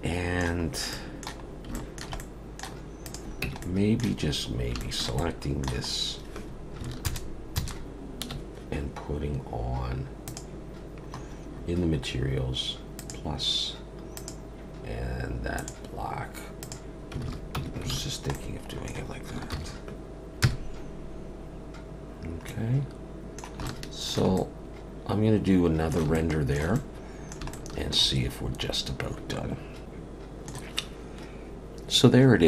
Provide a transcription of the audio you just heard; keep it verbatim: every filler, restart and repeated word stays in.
And maybe, just maybe, selecting this and putting on in the materials plus and that block. I was just thinking of doing it like that. Okay, so I'm going to do another render there and see if we're just about done. So there it is.